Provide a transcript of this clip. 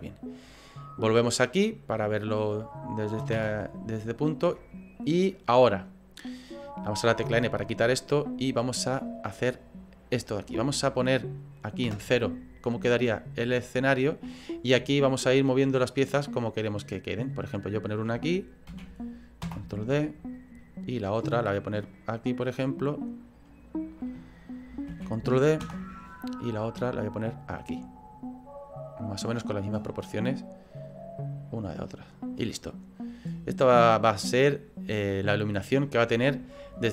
Bien. Volvemos aquí para verlo desde este punto. Y ahora vamos a la tecla N para quitar esto y vamos a hacer esto de aquí. Vamos a poner aquí en 0 cómo quedaría el escenario y aquí vamos a ir moviendo las piezas como queremos que queden. Por ejemplo, yo voy a poner una aquí, control D, y la otra la voy a poner aquí, por ejemplo, control D, y la otra la voy a poner aquí. Más o menos con las mismas proporciones una de otra. Y listo. Esta va a ser la iluminación que va a tener desde